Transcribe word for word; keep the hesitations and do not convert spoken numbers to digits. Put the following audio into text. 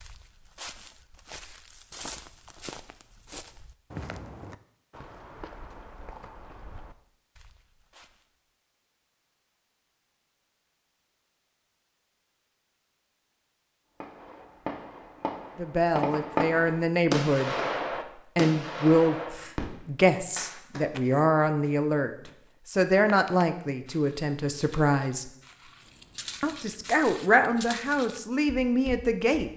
The bell if they are in the neighborhood and will guess that we are on the alert, so they're not likely to attempt a surprise. Out to scout round the house, leaving me at the gate.